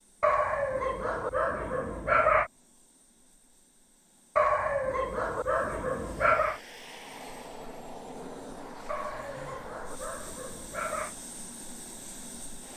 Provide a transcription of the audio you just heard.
(no speech)